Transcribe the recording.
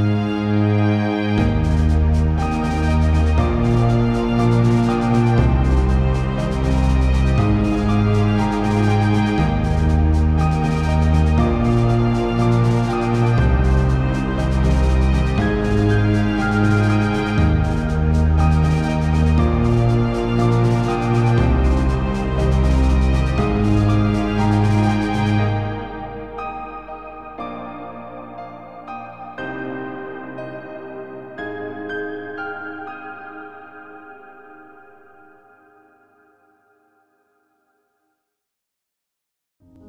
(no speech)